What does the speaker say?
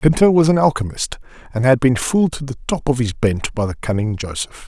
Pinto was an alchemist, and had been fooled to the top of his bent by the cunning Joseph.